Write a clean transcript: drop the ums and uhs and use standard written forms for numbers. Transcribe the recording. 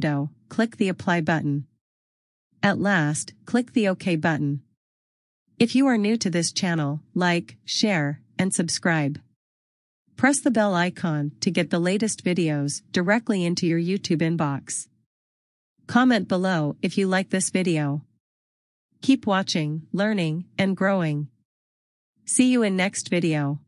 Click the Apply button. At last, click the OK button. If you are new to this channel, like, share, and subscribe. Press the bell icon to get the latest videos directly into your YouTube inbox. Comment below if you like this video. Keep watching, learning, and growing. See you in next video.